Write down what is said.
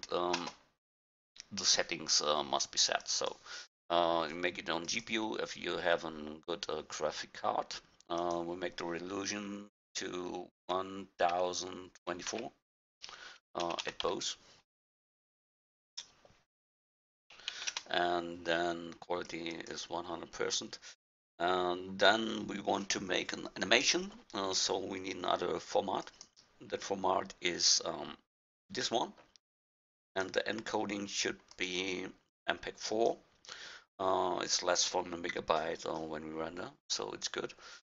the settings must be set. So you make it on GPU if you have a good graphic card. We make the resolution to 1024 at both. And then quality is 100%. And then we want to make an animation, so we need another format. That format is this one, and the encoding should be MPEG-4. It's less from a megabyte when we render, so it's good.